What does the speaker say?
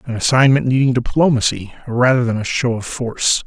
an assignment needing diplomacy rather than a show of force.